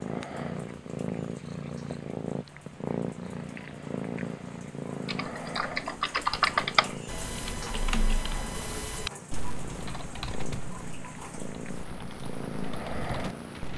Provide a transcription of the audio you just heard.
(no speech)